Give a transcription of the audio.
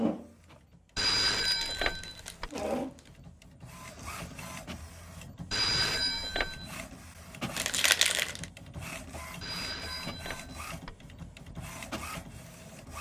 (no speech)